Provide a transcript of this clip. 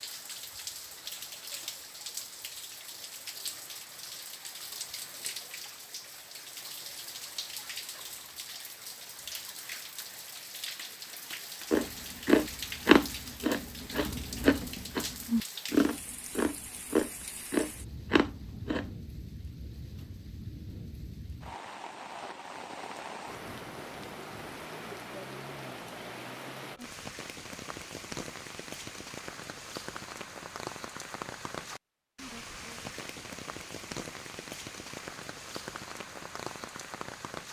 (no speech)